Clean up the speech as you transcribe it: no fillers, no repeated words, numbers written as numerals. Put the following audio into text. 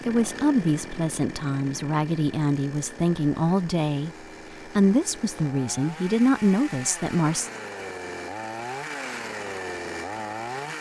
It was of these pleasant times Raggedy Andy was thinking all day, and this was the reason he did not notice that